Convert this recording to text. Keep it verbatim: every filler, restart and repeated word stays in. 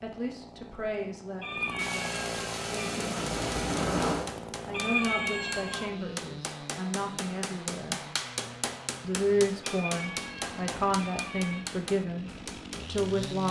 At least to pray is left. I know not which thy chamber is. I'm knocking everywhere. The rear is born, I con that thing forgiven, till with long